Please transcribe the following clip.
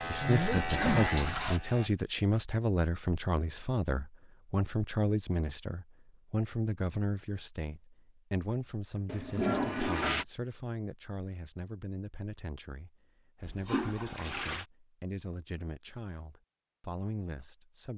He sniffs at the cousin and tells you that she must have a letter from Charlie's father, one from Charlie's minister, one from the governor of your state, and one from some disinterested party certifying that Charlie has never been in the penitentiary, has never committed arson, and is a legitimate child. Following list,